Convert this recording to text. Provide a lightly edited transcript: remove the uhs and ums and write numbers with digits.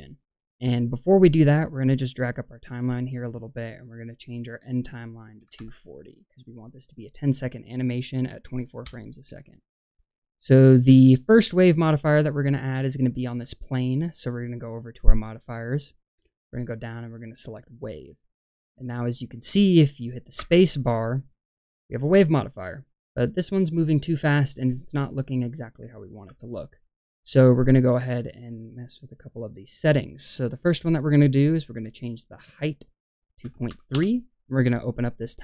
And before we do that, we're going to just drag up our timeline here a little bit, and we're going to change our end timeline to 240 because we want this to be a 10-second animation at 24 frames a second. So the first wave modifier that we're going to add is going to be on this plane. So we're going to go over to our modifiers. We're going to go down and we're going to select wave. And now as you can see, if you hit the space bar, we have a wave modifier. But this one's moving too fast and it's not looking exactly how we want it to look. So we're going to go ahead and mess with a couple of these settings. So the first one that we're going to do is we're going to change the height to 0.3. We're going to open up this